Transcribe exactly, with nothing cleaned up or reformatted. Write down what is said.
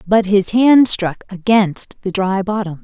but his hand struck against the dry bottom.